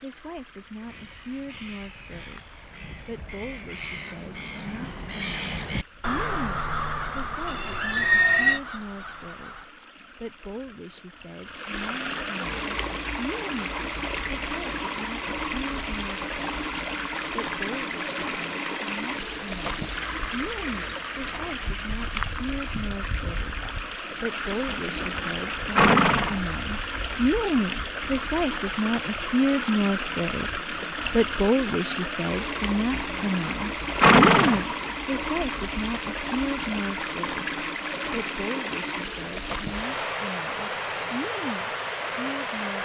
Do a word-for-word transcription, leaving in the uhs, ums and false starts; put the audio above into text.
His wife was not afeard nor afraid, but bold was she said, not to faint. Nay, his wife was not afeard nor afraid, but bold was she said, not to faint. Nay, his wife was not afeard nor afraid, but bold was she said, not to faint. Nay, his wife was not afeard nor afraid, but bold was she said, not to faint. Nay, his wife was not afeard nor afraid, but bold was she said, not to faint. Nay, his wife was not afeard nor afraid, but bold was she said, not to faint. Nay, feared nor